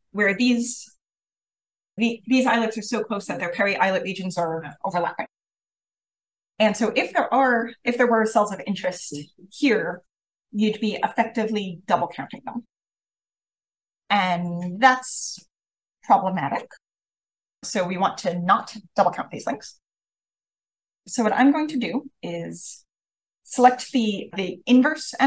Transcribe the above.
where these islets are so close that their peri-islet regions are overlapping. And so if there were cells of interest here, you'd be effectively double counting them. And that's problematic. So we want to not double count these links. So what I'm going to do is select the inverse